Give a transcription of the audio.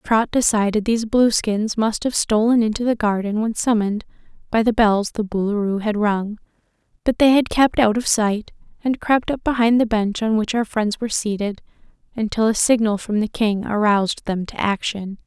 Trot decided these Blueskins must have stolen into the garden when summoned by the bells the Boolooroo had rung, but they had kept out of sight and crept up behind the bench on which our friends were seated until a signal from the king aroused them to action.